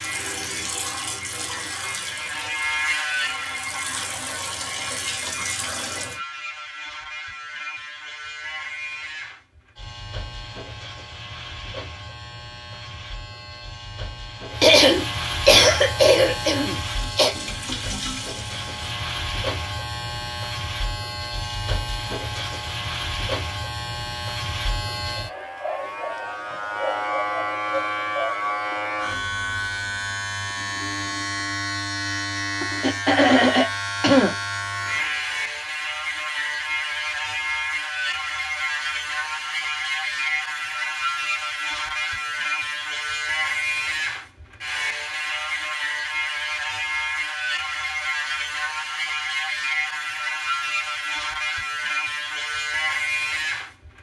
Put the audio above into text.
(no speech)